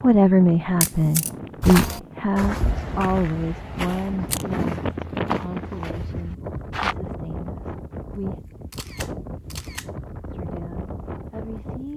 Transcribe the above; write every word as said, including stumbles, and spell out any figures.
Whatever may happen, we have always one last consolation to sustain us. We, Master Dad, have received